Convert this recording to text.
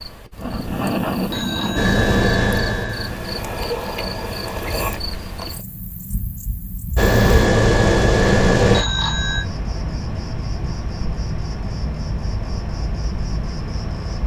(no speech)